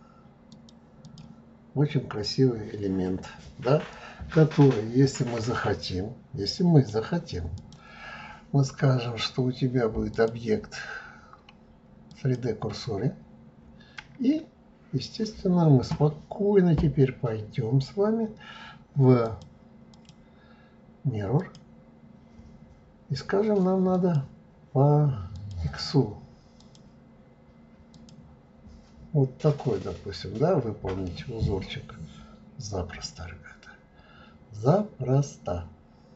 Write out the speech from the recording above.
Очень красивый элемент, да, который, если мы захотим, мы скажем, что у тебя будет объект в 3D курсоре. И, естественно, мы спокойно теперь пойдем с вами в Mirror и скажем, нам надо по X. Вот такой, допустим, да, выполнить узорчик. Запросто, ребята. Запросто.